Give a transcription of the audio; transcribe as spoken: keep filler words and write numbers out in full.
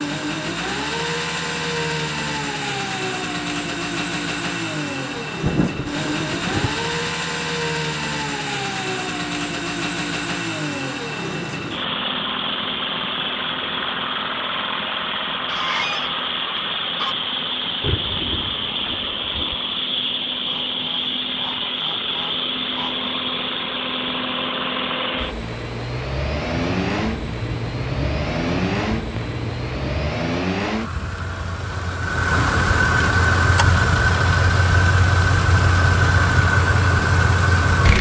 (no speech)